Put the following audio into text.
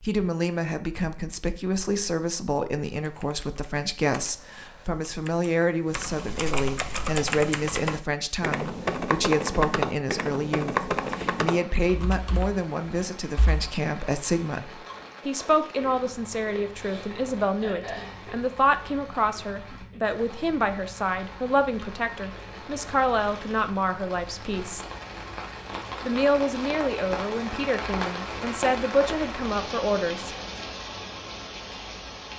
Peter Malema had become conspicuously serviceable in the intercourse with the French guests, from his familiarity with southern Italy and his readiness in the French tongue, which he had spoken in his early youth, and he had paid more than one visit to the French camp at Sigma. He spoke in all the sincerity of truth, and Isabel knew it, and the thought came across her that with him by her side, her loving protector, Miss Carlyle could not mar her life's peace. The meal was nearly over when Peter came in and said the butcher had come up for orders.